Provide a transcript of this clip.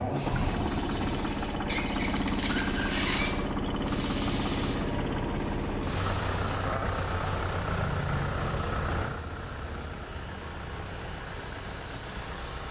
(no speech)